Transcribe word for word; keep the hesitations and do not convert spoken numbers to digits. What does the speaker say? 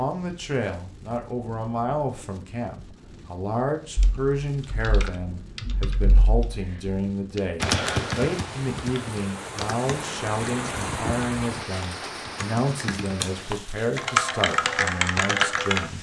Along the trail, not over a mile from camp, a large Persian caravan has been halting during the day. Late in the evening, loud shouting and firing of guns announces them as prepared to start on their night's journey.